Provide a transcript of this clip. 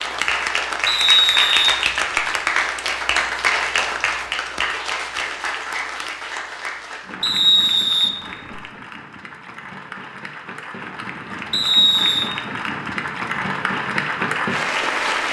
(no speech)